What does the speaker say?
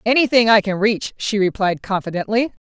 "Anything I can reach," she replied confidently.